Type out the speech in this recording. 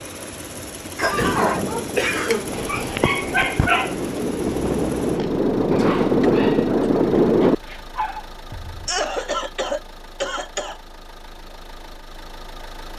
(no speech)